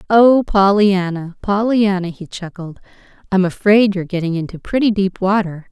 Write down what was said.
"Oh, Pollyanna, Pollyanna," he chuckled, "I'm afraid you're getting into pretty deep water.